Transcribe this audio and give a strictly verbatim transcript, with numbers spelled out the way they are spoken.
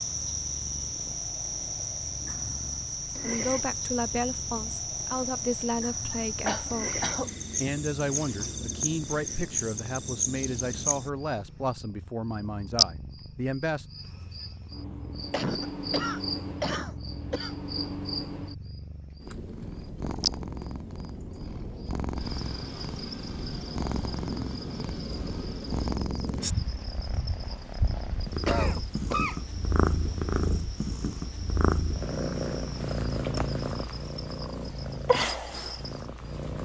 And go back to La Belle France, out of this land of plague and fog. And as I wondered, a keen, bright picture of the hapless maid as I saw her last blossom before my mind's eye. The ambassador...